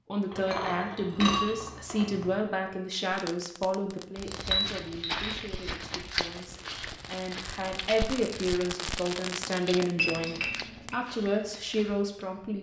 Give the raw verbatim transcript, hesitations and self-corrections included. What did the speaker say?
On the third hand, Beatrice, seated well back in the shadows, followed the play attentively, appreciated its good points, and had every appearance of both understanding and enjoying. Afterwards, she rose promptly